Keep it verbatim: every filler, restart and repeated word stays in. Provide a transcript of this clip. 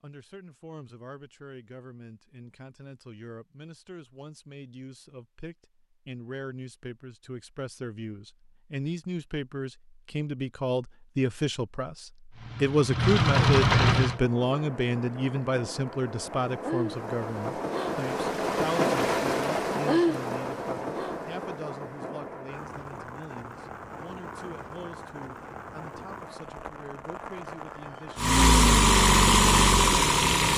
Under certain forms of arbitrary government in continental Europe, ministers once made use of picked and rare newspapers to express their views, and these newspapers came to be called the official press. It was a crude method and has been long abandoned even by the simpler despotic forms of government. There's thousands of people, half a dozen whose luck lands them into millions, one or two at most who, on the top of such a career, go crazy with the ambition